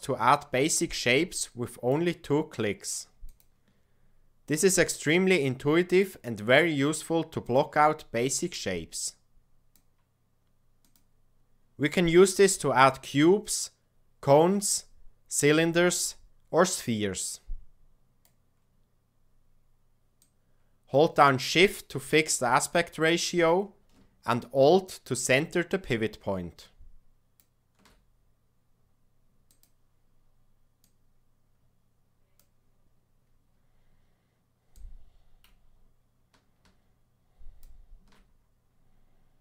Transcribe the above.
to add basic shapes with only 2 clicks. This is extremely intuitive and very useful to block out basic shapes. We can use this to add cubes, cones, cylinders or spheres. Hold down Shift to fix the aspect ratio and Alt to center the pivot point.